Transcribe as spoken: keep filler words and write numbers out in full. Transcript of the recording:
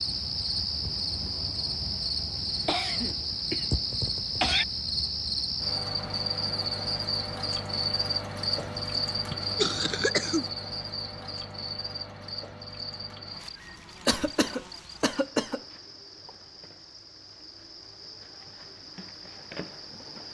(no speech)